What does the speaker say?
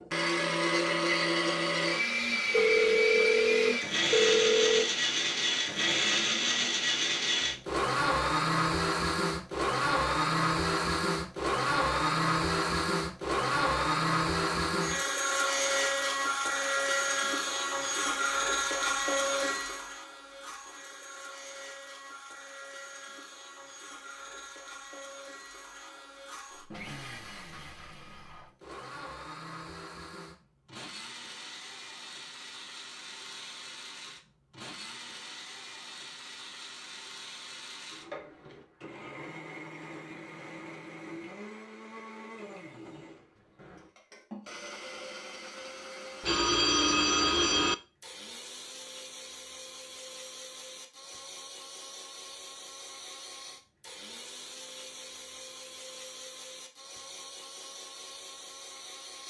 (no speech)